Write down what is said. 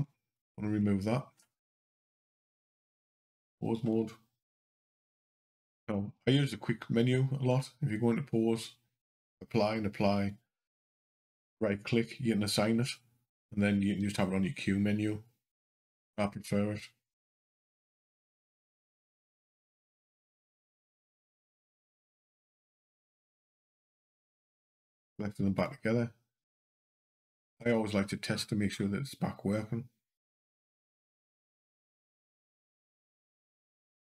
I'm going to remove that. Pause mode. Now, I use the quick menu a lot. If you go into pause, apply and apply, right click, you can assign it, and then you can just have it on your Q menu. I prefer it. Connecting them back together. I always like to test to make sure that it's back working.